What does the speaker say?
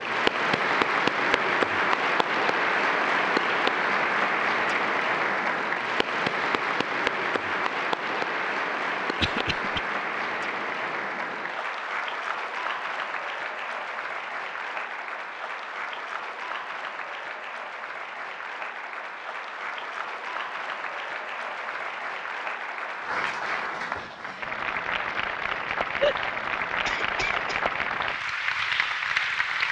(no speech)